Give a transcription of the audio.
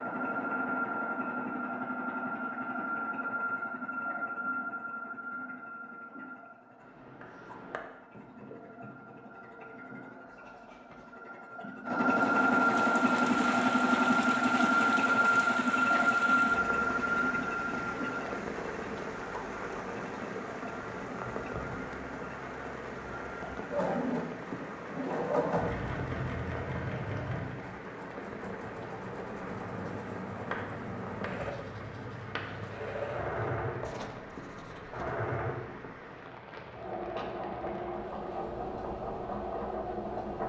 (no speech)